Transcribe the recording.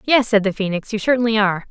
"Yes," said the Phoenix, "you certainly are.